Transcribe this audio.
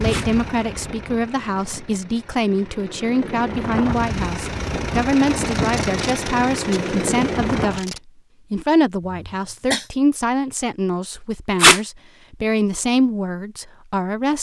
late Democratic Speaker of the House, is declaiming to a cheering crowd behind the White House, governments derive their just powers from the consent of the governed. In front of the White House, 13 silent sentinels with banners bearing the same words are arrested.